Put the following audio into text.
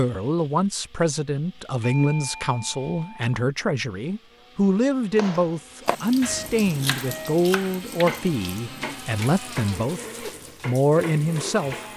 Earl, once president of England's Council and her treasury, who lived in both unstained with gold or fee, and left them both more in himself